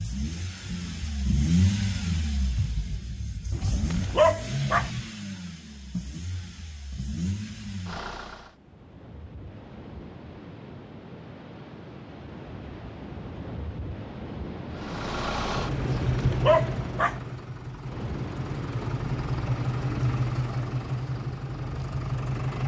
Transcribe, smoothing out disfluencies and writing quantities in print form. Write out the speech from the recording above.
(no speech)